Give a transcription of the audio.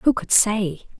Who could say?